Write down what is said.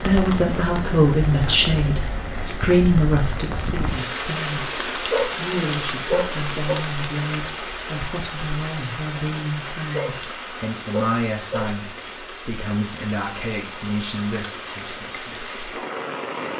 There was an alcove in that shade, screening the rustic ceiling stain. Wearily she sat her down on the blade, and put her on her leaning hand. Hence the Maya sign becomes in the archaic Phoenician this.